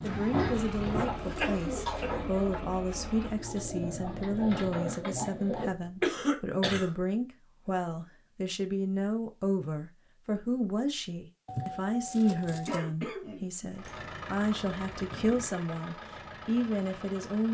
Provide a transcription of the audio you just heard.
The grave was a delightful place, full of all the sweet ecstasies and thrilling joys of the seventh heaven. But over the brink, well, there should be no over, for who was she? If I see her again, he said, I shall have to kill someone, even if it is only